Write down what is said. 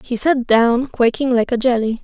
He sat down, quaking like a jelly.